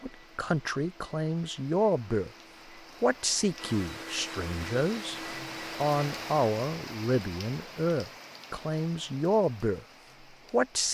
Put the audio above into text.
What country claims your birth? What seek you, strangers, on our Libyan earth? Claims your birth? What